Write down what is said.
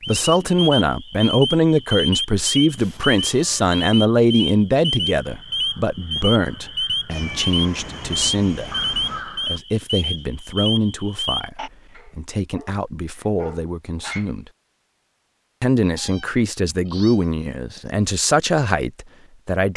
The Sultan went up and, opening the curtains, perceived the prince, his son, and the lady in bed together, but burnt and changed to cinder, as if they had been thrown into a fire and taken out before they were consumed. Tenderness increased as they grew in years, and to such a height that I